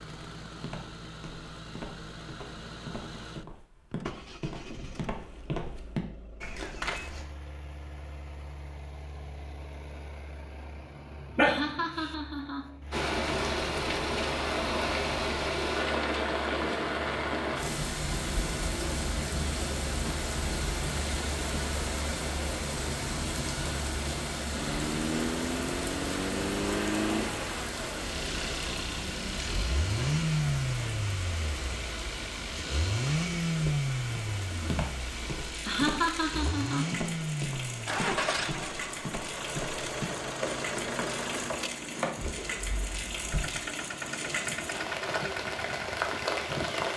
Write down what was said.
(no speech)